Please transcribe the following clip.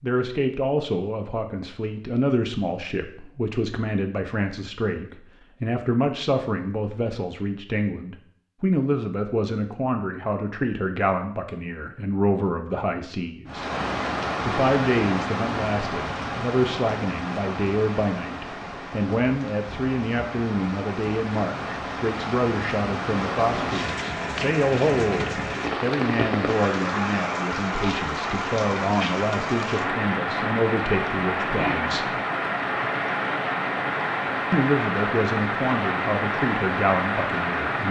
There escaped also of Hawkins's fleet another small ship, which was commanded by Francis Drake, and after much suffering both vessels reached England. Queen Elizabeth was in a quandary how to treat her gallant buccaneer and rover of the high seas. For 5 days the hunt lasted, never slackening by day or by night, and when, at 3 in the afternoon of a day in March, Drake's brother shouted from the crossbeams, "Sail ho!" every man aboard was mad with impatience to crowd on the last inch of canvas and overtake the rich prize. Elizabeth was in a quandary how to treat her gallant buccaneer.